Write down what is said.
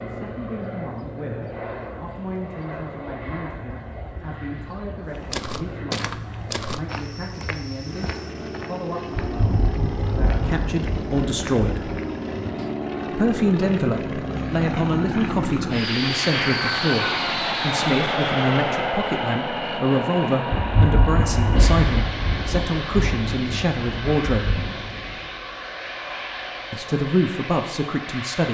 The second in command will, after my intentions are made known to him, have the entire direction of his command, make the attack upon the enemy, follow up with they are captured or destroyed. The perfumed envelope lay upon a little coffee table in the centre of the floor, and Smith, with an electric pocket lamp, a revolver, and a brassey beside him, sat on cushions in the shadow of the wardrobe. To the roof above Sir Crichton's study,